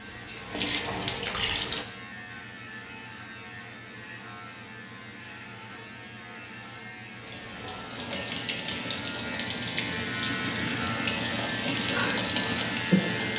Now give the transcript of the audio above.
(no speech)